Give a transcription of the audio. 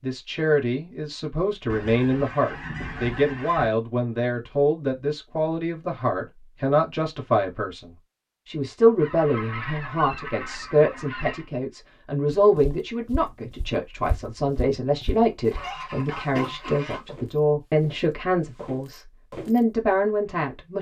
This charity is supposed to remain in the heart. They get wild when they are told that this quality of the heart cannot justify a person. She was still rebelling in her heart against skirts and petticoats, and resolving that she would not go to church twice on Sundays unless she liked it, when the carriage drove up to the door, then shook hands, of course, and then De Baron went out,